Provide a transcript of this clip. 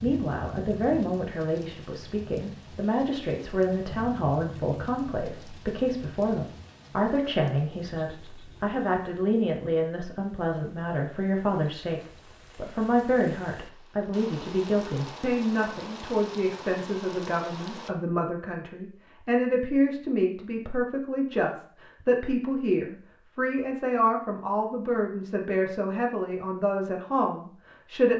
Meanwhile, at the very moment her ladyship was speaking, the magistrates were in the town hall in full conclave, the case before them. "Arthur Channing," he said, "I have acted leniently in this unpleasant matter for your father's sake; but from my very heart I believe you to be guilty." "Pay nothing towards the expenses of the government of the mother country, and it appears to me to be perfectly just that people here, free as they are from all the burdens that bear so heavily on those at home, should at